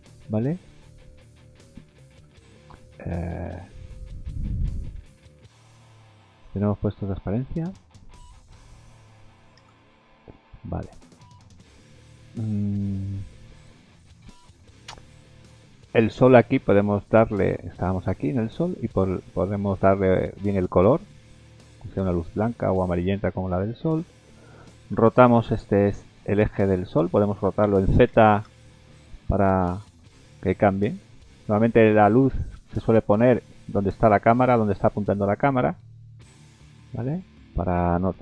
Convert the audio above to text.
¿vale? Tenemos puesto transparencia. Vale. El sol aquí podemos darle, estábamos aquí en el sol y podemos darle bien el color, sea una luz blanca o amarillenta como la del sol. Rotamos, este es el eje del sol, podemos rotarlo en Z para que cambie. Normalmente la luz se suele poner donde está la cámara, donde está apuntando la cámara, ¿vale? Para no